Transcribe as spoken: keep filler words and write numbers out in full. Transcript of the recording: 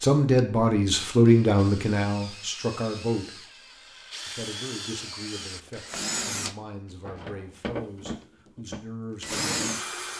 Some dead bodies floating down the canal struck our boat. It had a very disagreeable effect on the minds of our brave fellows, whose nerves were